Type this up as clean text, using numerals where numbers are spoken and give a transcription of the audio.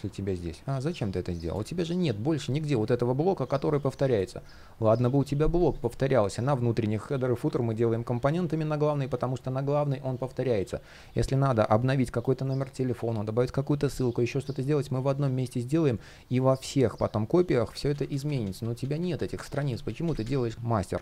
тебя здесь. А зачем ты это сделал? У тебя же нет больше нигде вот этого блока, который повторяется. Ладно бы у тебя блок повторялся. На внутренних хедер и футер мы делаем компонентами на главный, потому что на главный он повторяется. Если надо обновить какой-то номер телефона, добавить какую-то ссылку, еще что-то сделать, мы в одном месте сделаем, и во всех потом копиях все это изменится. Но у тебя нет этих страниц. Почему ты делаешь мастер?